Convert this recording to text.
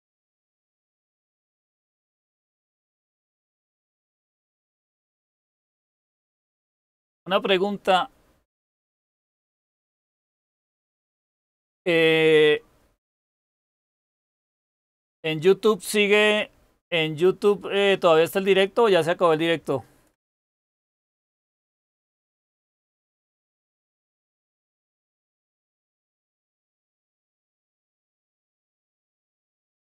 Una pregunta. En YouTube sigue. En YouTube todavía está el directo o ya se acabó el directo.